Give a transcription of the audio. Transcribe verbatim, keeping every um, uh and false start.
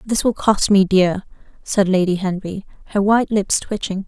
"This will cost me dear," said Lady Henry, her white lips twitching.